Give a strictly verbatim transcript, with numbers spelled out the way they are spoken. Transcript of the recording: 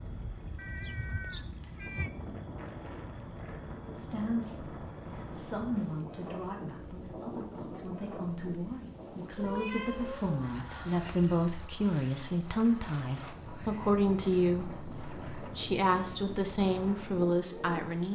Stan's somewhat dry lap with lollipops will they come to why. The close of the performance left them both curiously tongue-tied. According to you, she asked with the same frivolous irony.